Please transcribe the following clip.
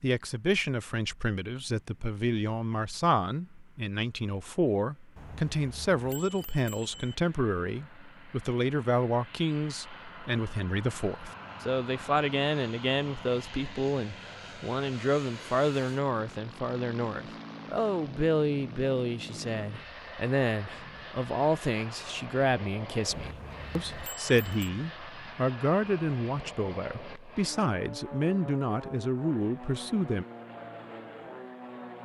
The exhibition of French primitives at the Pavillon Marsan in 1904 contained several little panels contemporary with the later Valois kings and with Henry IV. So they fought again and again with those people and won and drove them farther north and farther north. "Oh, Billy, Billy," she said. And then, of all things, she grabbed me and kissed me. Said he, "are guarded and watched over. Besides, men do not, as a rule, pursue them.